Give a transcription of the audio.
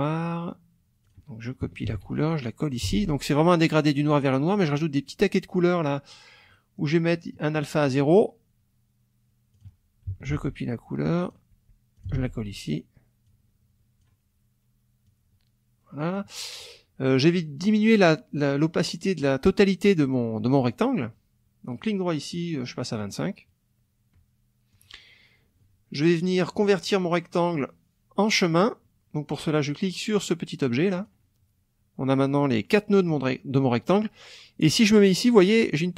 Donc je copie la couleur, je la colle ici. Donc c'est vraiment un dégradé du noir vers le noir, mais je rajoute des petits taquets de couleurs là, où je vais mettre un alpha à 0. Je copie la couleur, je la colle ici. Voilà. J'ai diminué l'opacité de la totalité de mon rectangle. Donc clic droit ici, je passe à 25. Je vais venir convertir mon rectangle en chemin. Donc pour cela, je clique sur ce petit objet là. On a maintenant les 4 nœuds de mon rectangle. Et si je me mets ici, vous voyez, j'ai une